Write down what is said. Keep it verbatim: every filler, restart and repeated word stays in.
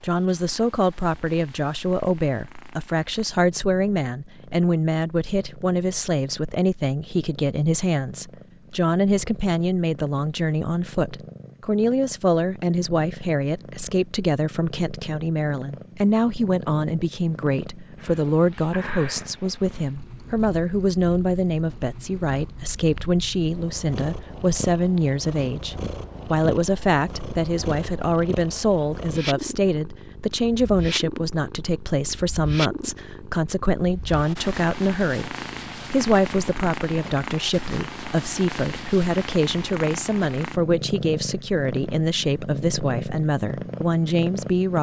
John was the so-called property of Joshua O'Bear, a fractious, hard-swearing man, and when mad would hit one of his slaves with anything he could get in his hands. John and his companion made the long journey on foot. Cornelius Fuller and his wife, Harriet, escaped together from Kent County, Maryland. And now he went on and became great, for the Lord God of hosts was with him. Her mother, who was known by the name of Betsy Wright, escaped when she, Lucinda, was seven years of age. While it was a fact that his wife had already been sold, as above stated, the change of ownership was not to take place for some months. Consequently, John took out in a hurry. His wife was the property of Doctor Shipley, of Seaford, who had occasion to raise some money for which he gave security in the shape of this wife and mother, one James B.